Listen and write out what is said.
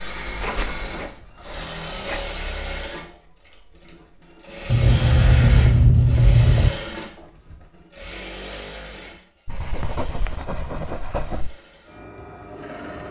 (no speech)